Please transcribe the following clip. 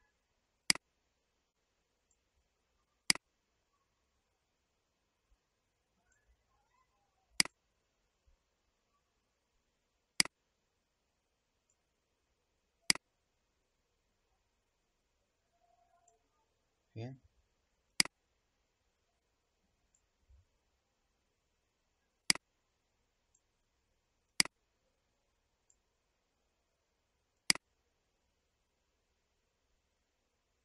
Bien.